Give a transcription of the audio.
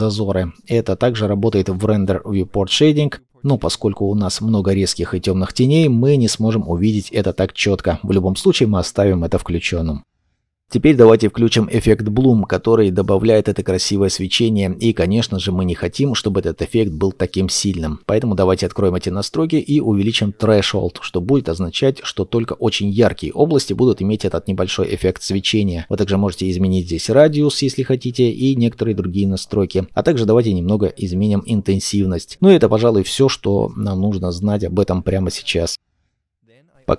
зазоры. Это также работает в Render Viewport Shading, но поскольку у нас много резких и темных теней, мы не сможем увидеть это так четко. В любом случае мы оставим это включенным. Теперь давайте включим эффект Bloom, который добавляет это красивое свечение. И, конечно же, мы не хотим, чтобы этот эффект был таким сильным. Поэтому давайте откроем эти настройки и увеличим Threshold, что будет означать, что только очень яркие области будут иметь этот небольшой эффект свечения. Вы также можете изменить здесь радиус, если хотите, и некоторые другие настройки. А также давайте немного изменим интенсивность. Ну и это, пожалуй, все, что нам нужно знать об этом прямо сейчас.